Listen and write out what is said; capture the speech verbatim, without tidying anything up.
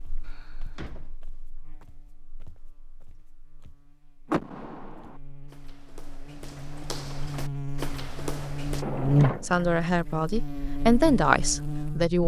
Under a hair body, and then dies, that you